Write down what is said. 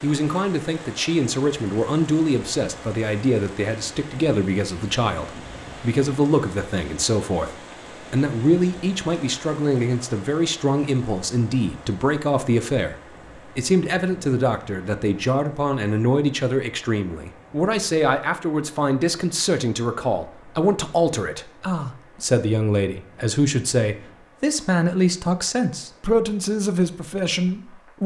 He was inclined to think that she and Sir Richmond were unduly obsessed by the idea that they had to stick together because of the child, because of the look of the thing, and so forth, and that really each might be struggling against a very strong impulse indeed to break off the affair. It seemed evident to the doctor that they jarred upon and annoyed each other extremely. What I say I afterwards find disconcerting to recall. I want to alter it. Ah, said the young lady, as who should say, this man at least talks sense. Pertinences of his profession